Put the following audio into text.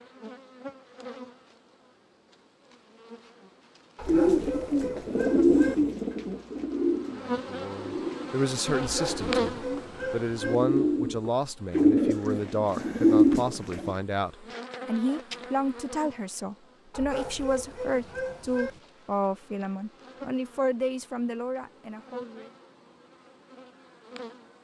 There is a certain system to it, but it is one which a lost man, if he were in the dark, could not possibly find out. And he longed to tell her so, to know if she was hurt too. Oh, Philemon, only 4 days from the Laura and a whole week.